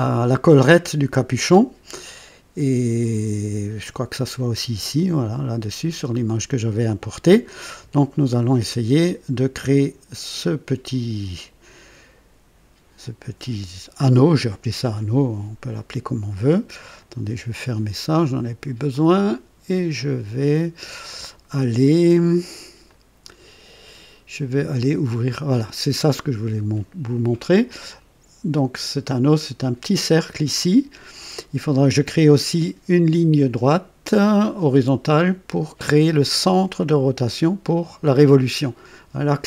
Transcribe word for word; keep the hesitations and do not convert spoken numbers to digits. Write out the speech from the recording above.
à la collerette du capuchon. Et je crois que ça soit aussi ici, voilà, là-dessus, sur l'image que j'avais importée. Donc nous allons essayer de créer ce petit, ce petit anneau, j'ai appelé ça anneau, on peut l'appeler comme on veut. Attendez, je vais fermer ça, j'en ai plus besoin. Et je vais aller, je vais aller ouvrir, voilà, c'est ça ce que je voulais vous montrer. Donc cet anneau, c'est un petit cercle ici. Il faudra que je crée aussi une ligne droite horizontale pour créer le centre de rotation pour la révolution. Alors